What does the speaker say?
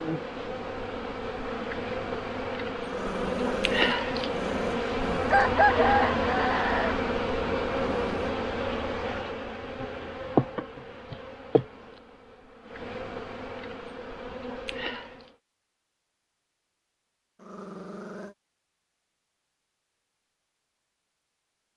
(no speech)